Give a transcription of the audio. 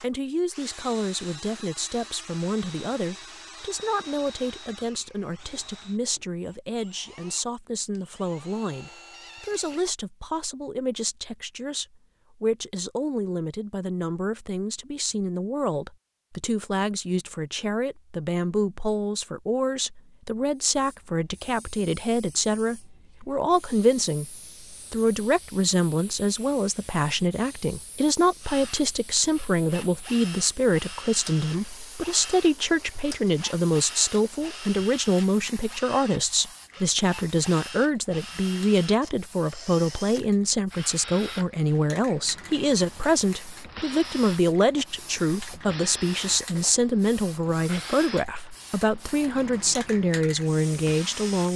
and to use these colors with definite steps from one to the other does not militate against an artistic mystery of edge and softness in the flow of line. There is a list of possible Imagist textures, which is only limited by the number of things to be seen in the world. The 2 flags used for a chariot, the bamboo poles for oars, the red sack for a decapitated head, etc., were all convincing, through a direct resemblance as well as the passionate acting. It is not pietistic simpering that will feed the spirit of Christendom, but a steady church patronage of the most skillful and original motion picture artists. This chapter does not urge that it be readapted for a photoplay in San Francisco or anywhere else. He is, at present, the victim of the alleged truth of the specious and sentimental variety of photograph. About 300 secondaries were engaged along